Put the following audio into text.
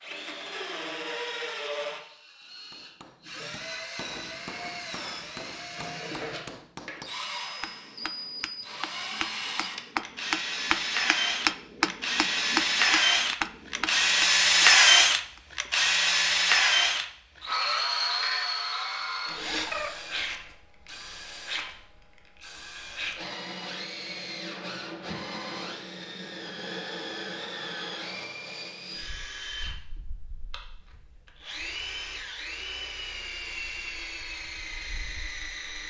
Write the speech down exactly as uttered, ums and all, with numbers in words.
(no speech)